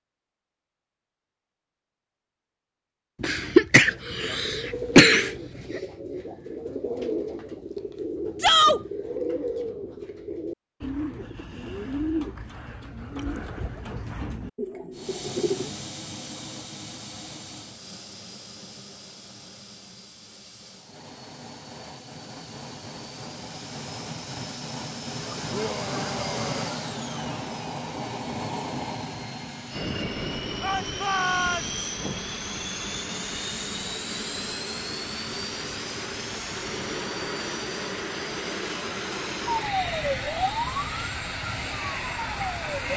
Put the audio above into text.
(no speech)